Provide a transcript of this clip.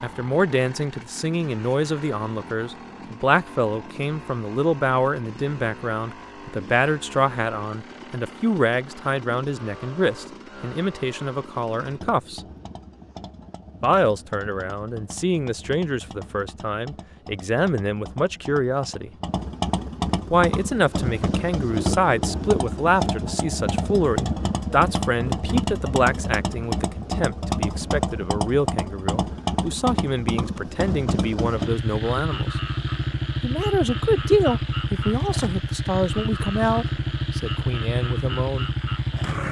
After more dancing to the singing and noise of the onlookers, a black fellow came from the little bower in the dim background with a battered straw hat on and a few rags tied round his neck and wrist, in imitation of a collar and cuffs. Files turned around, and seeing the strangers for the first time, examined them with much curiosity. Why, it's enough to make a kangaroo's side split with laughter to see such foolery. Dot's friend peeped at the blacks acting with the contempt to be expected of a real kangaroo, who saw human beings pretending to be one of those noble animals. "It matters a good deal if we also hit the stars when we come out," said Queen Anne with a moan.